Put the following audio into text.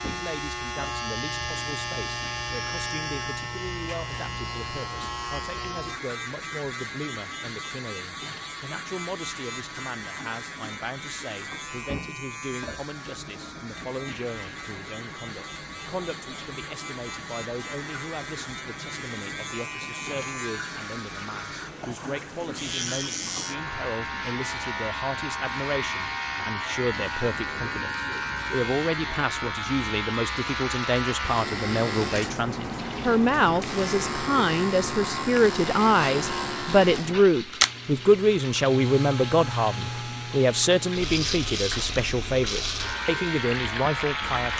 These ladies can dance in the least possible space, their costume being particularly well adapted for the purpose, partaking as it were much more of the bloomer than the crinoline. The natural modesty of this commander has, I am bound to say, prevented his doing common justice in the following journal to his own conduct which can be estimated by those only who have listened to the testimony of the officers serving with and under the man, whose great qualities in moments of extreme peril elicited their heartiest admiration and ensured their perfect confidence. We have already passed what is usually the most difficult and dangerous part of the Melville Bay transit. Her mouth was as kind as her spirited eyes, but it drooped. With good reason shall we remember Godhavn. We have certainly been treated as his special favourites, taking with him his rifle, kayak,